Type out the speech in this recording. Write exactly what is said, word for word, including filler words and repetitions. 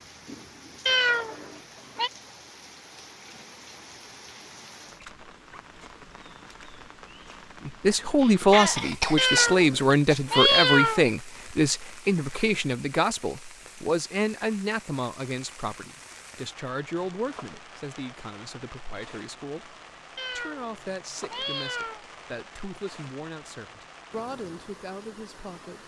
This holy philosophy, to which the slaves were indebted for everything, this invocation of the gospel, was an anathema against property. Discharge your old workman, says the economist of the proprietary school. Turn off that sick domestic, that toothless and worn-out servant. Rawdon took out of his pocket